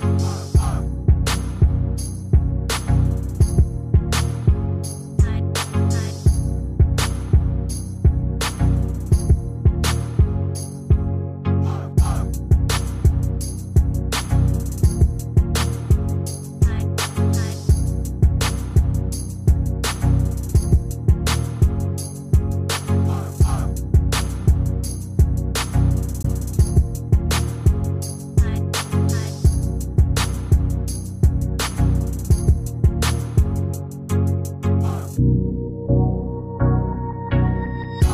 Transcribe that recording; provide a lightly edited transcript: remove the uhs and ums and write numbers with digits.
(no speech)